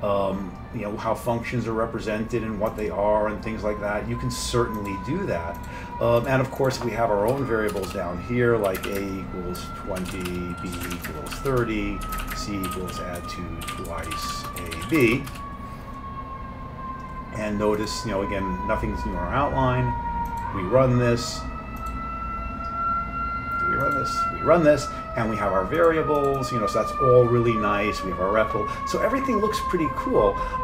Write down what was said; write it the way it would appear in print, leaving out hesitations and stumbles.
you know, how functions are represented and what they are and things like that. You can certainly do that. And of course, we have our own variables down here, like a equals 20, b equals 30, c equals add 2 twice ab. And notice, you know, again, nothing's new in our outline. We run this. Do we run this? We run this, and we have our variables, you know, so that's all really nice. We have our REPL. So everything looks pretty cool.